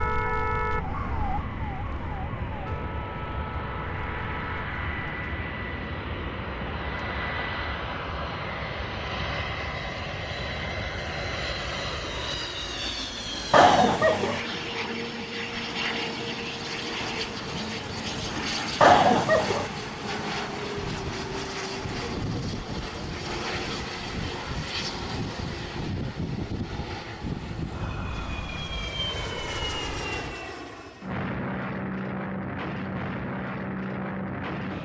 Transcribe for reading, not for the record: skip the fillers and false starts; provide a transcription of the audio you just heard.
(no speech)